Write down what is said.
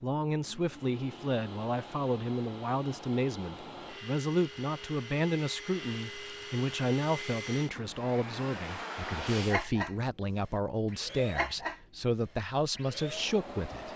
Long and swiftly he fled, while I followed him in the wildest amazement, resolute not to abandon a scrutiny in which I now felt an interest all-absorbing. I could hear their feet rattling up our old stairs, so that the house must have shook with it.